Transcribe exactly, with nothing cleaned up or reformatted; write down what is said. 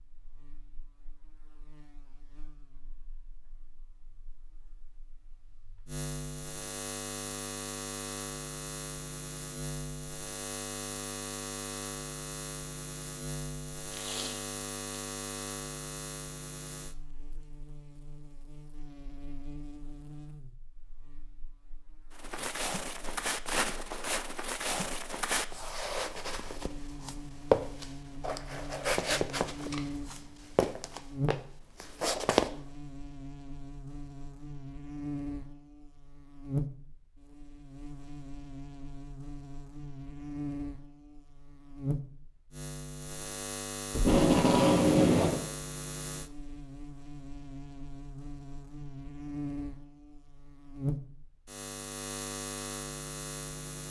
(no speech)